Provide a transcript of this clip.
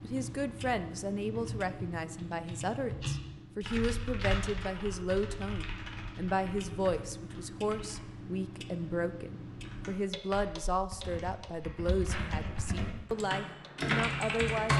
but his good friend was unable to recognize him by his utterance, for he was prevented by his low tone, and by his voice, which was hoarse, weak, and broken, for his blood was all stirred up by the blows he had received. Life could not otherwise